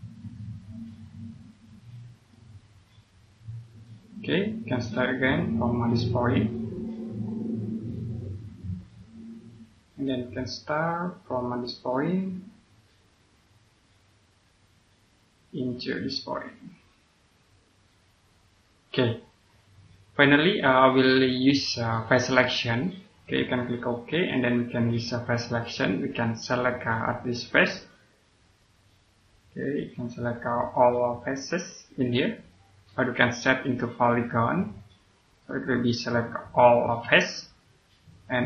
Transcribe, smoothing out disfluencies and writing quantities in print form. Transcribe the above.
Okay, you can start again from this point, and then you can start from this point into this point. Okay, finally I will use face selection. Okay, you can click OK, and then we can use face selection. We can select at this face. Okay, you can select all faces in here, or you can set into polygon, so it will be select all of face.